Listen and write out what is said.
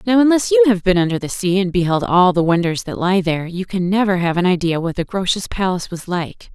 Now, unless you have been under the sea and beheld all the wonders that lie there, you can never have an idea what the Grotius Palace was like.